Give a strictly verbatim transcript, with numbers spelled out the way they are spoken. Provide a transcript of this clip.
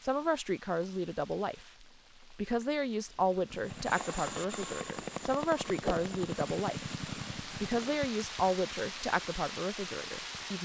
Some of our streetcars lead a double life. Because they are used all winter to act the part of a refrigerator. Some of our streetcars lead a double life. Because they are used all winter to act the part of a refrigerator.